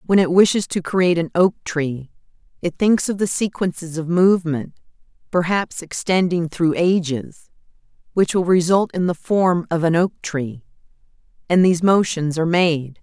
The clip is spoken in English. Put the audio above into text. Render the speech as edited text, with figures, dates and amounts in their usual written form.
When it wishes to create an oak tree, it thinks of the sequences of movement, perhaps extending through ages, which will result in the form of an oak tree. And these motions are made